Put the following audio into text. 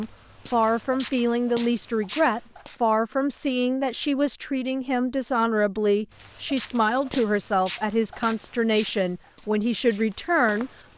far from feeling the least regret, far from seeing that she was treating him dishonorably. She smiled to herself at his consternation when he should return